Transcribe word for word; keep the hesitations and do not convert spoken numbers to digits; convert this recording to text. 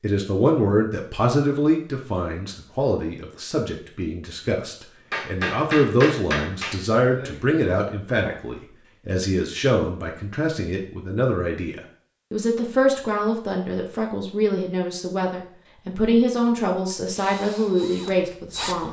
It is the one word that positively defines the quality of the subject being discussed, and the author of those lines desired to bring it out emphatically, as he has shown by contrasting it with another idea. It was at the first growl of thunder that Freckles really had noticed the weather, and putting his own troubles aside resolutely, raced with Squawm.